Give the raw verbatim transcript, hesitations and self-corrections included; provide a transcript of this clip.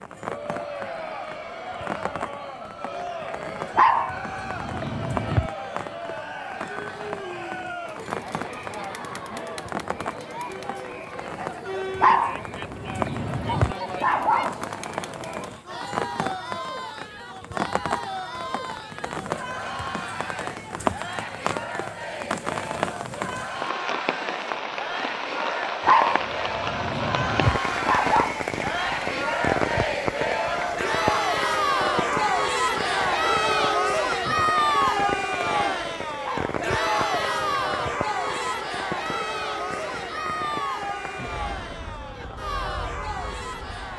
(no speech)